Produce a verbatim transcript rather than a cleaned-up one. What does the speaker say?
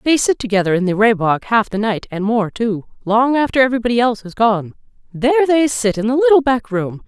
They sit together in the Rehbock half the night and more too, long after everybody else is gone. There they sit in the little back room,